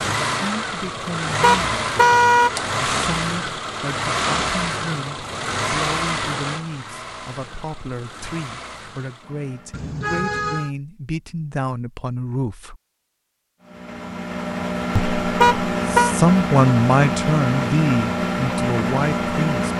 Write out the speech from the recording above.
Like the autumn wind blowing through the leaves of a poplar tree, or a great rain beating down upon a roof. Someone might turn thee into a white prince